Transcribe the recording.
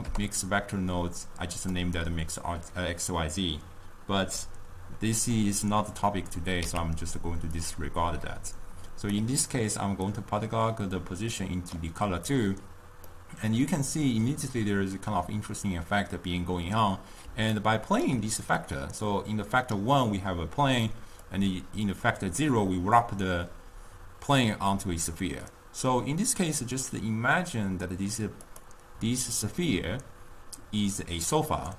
mixed vector nodes. I just named that mix XYZ, but this is not the topic today, so I'm just going to disregard that. So in this case, I'm going to polygog the position into the color 2, and you can see immediately there is a kind of interesting effect going on. And by playing this factor, so in the factor 1 we have a plane, and in the factor 0 we wrap the plane onto a sphere. So in this case, just imagine that this sphere is a sofa,